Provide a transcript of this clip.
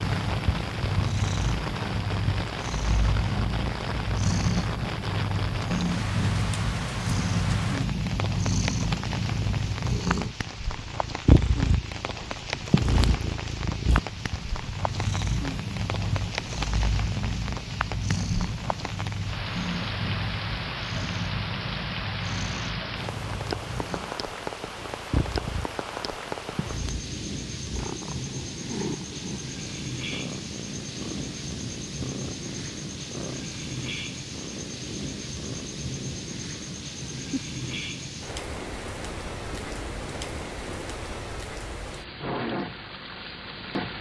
(no speech)